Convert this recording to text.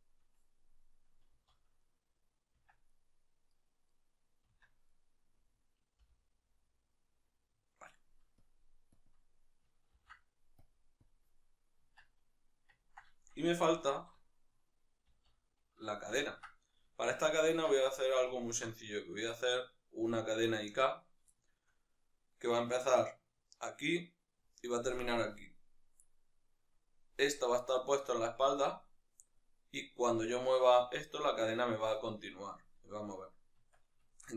Y me falta la cadena. Para esta cadena voy a hacer algo muy sencillo, que voy a hacer una cadena IK que va a empezar aquí y va a terminar aquí. Esta va a estar puesta en la espalda y cuando yo mueva esto la cadena me va a continuar, me va a mover.